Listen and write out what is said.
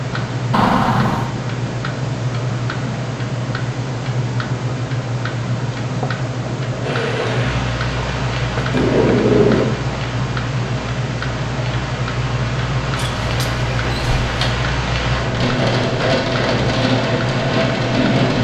(no speech)